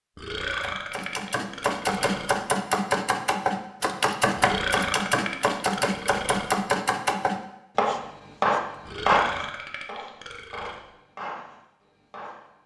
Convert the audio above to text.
(no speech)